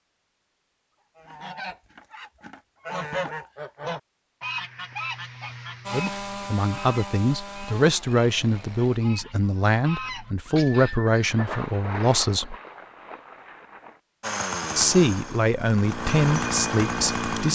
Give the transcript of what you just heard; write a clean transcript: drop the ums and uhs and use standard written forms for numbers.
Among other things, the restoration of the buildings and the land, and full reparation for all losses. At sea lay only 10 sleeps